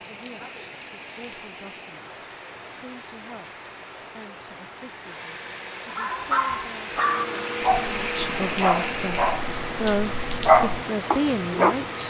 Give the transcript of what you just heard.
Here, the skillful doctor seemed to help and to assist her, but still there was much of monster. So, if being right,